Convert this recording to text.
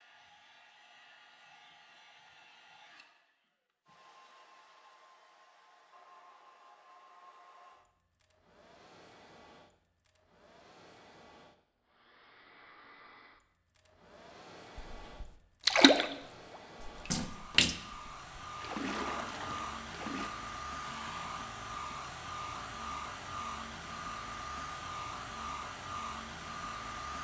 (no speech)